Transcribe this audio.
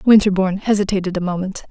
Winterbourne hesitated a moment.